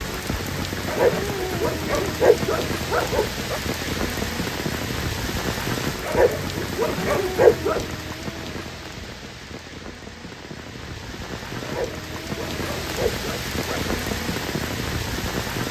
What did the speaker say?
(no speech)